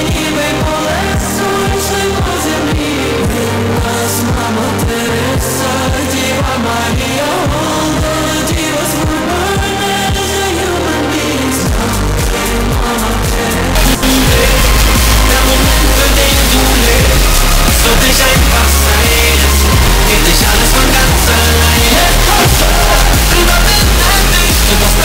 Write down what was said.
(no speech)